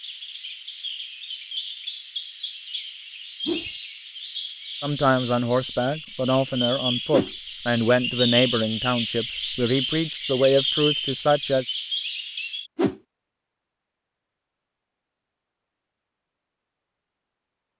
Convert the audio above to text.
Sometimes on horseback, but oftener on foot, and went to the neighboring townships, where he preached the way of truth to such as